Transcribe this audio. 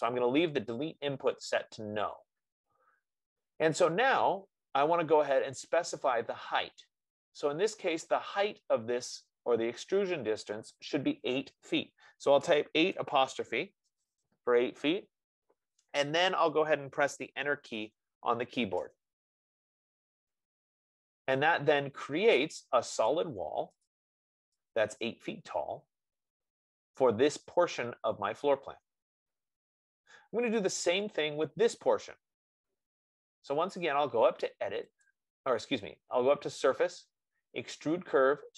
So I'm going to leave the delete input set to no. And so now I want to go ahead and specify the height. So in this case, the height of this, or the extrusion distance, should be 8 feet. So I'll type 8 apostrophe for 8 feet. And then I'll go ahead and press the enter key on the keyboard. And that then creates a solid wall that's 8 feet tall for this portion of my floor plan. I'm going to do the same thing with this portion. So once again, I'll go up to edit, or excuse me, I'll go up to surface, extrude curve,